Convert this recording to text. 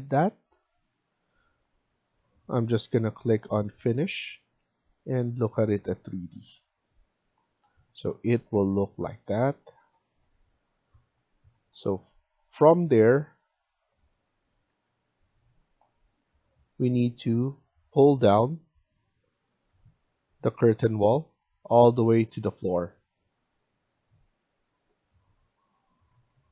that. I'm just gonna click on finish and look at it at 3D. So it will look like that. So from there, we need to pull down the curtain wall all the way to the floor.